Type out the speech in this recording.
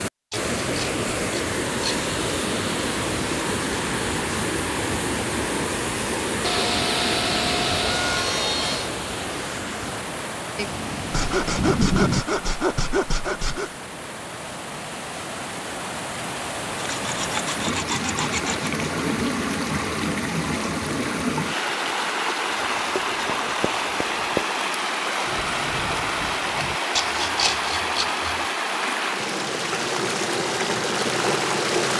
(no speech)